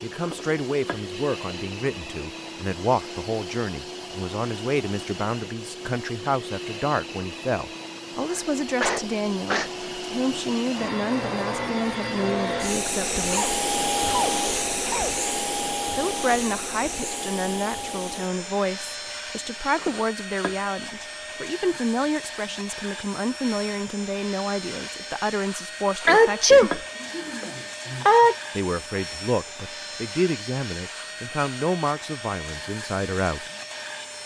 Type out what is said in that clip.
He had come straight away from his work on being written to, and had walked the whole journey, and was on his way to Mr. Bounderby's country house after dark when he fell. All this was addressed to Daniel, to whom she knew that none but masculine company would be acceptable. Philip read in a high-pitched and unnatural tone of voice, which deprived the words of their reality, for even familiar expressions can become unfamiliar and convey no ideas if the utterance is forced or affected. They were afraid to look, but they did examine it, and found no marks of violence inside or out.